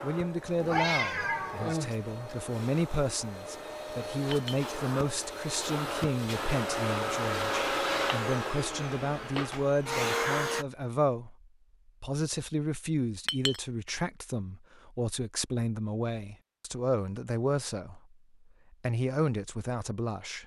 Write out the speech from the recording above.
William declared aloud to his table before many persons that he would make the most Christian king repent the outrage, and when questioned about these words by the Count of Avaux, positively refused either to retract them or to explain them away, to own that they were so, and he owned it without a blush.